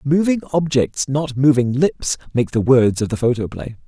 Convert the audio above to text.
Moving objects, not moving lips, make the words of the photoplay.